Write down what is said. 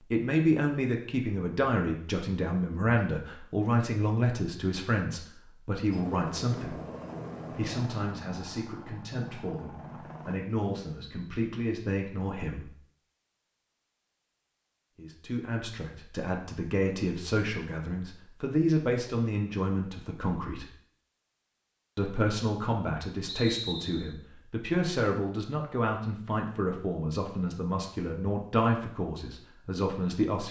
It may be only the keeping of a diary, jotting down memoranda, or writing long letters to his friends, but he will write something. He sometimes has a secret contempt for them, and ignores them as completely as they ignore him. He is too abstract to add to the gaiety of social gatherings, for these are based on the enjoyment of the concrete. Of personal combat are distasteful to him. The pure cerebral does not go out and fight for reform as often as the muscular, nor die for causes as often as the osseous.